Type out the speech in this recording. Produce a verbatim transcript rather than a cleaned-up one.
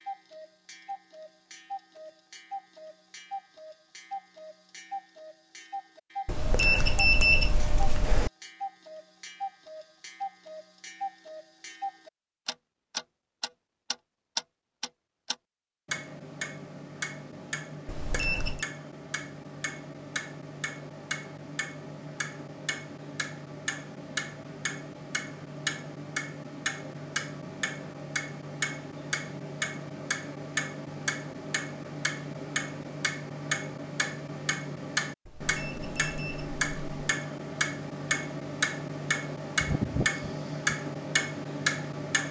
(no speech)